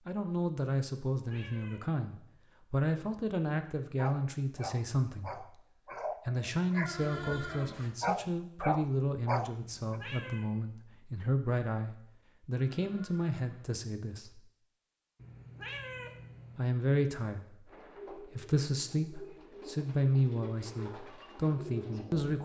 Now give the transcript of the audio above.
I don't know that I supposed anything of the kind, but I felt it an act of gallantry to say something. And the shining sail close to us made such a pretty little image of itself at the moment in her bright eye, that it came into my head to say this: I am very tired. If this is sleep, sit by me while I sleep. Don't leave me.